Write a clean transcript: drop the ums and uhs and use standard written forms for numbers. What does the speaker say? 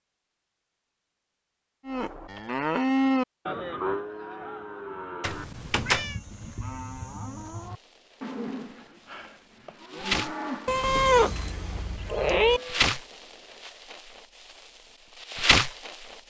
(no speech)